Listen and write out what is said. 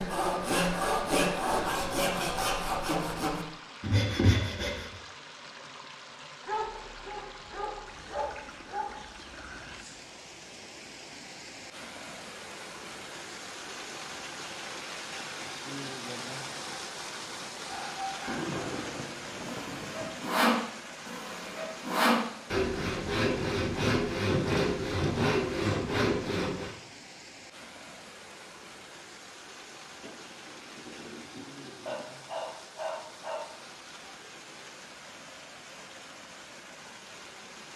(no speech)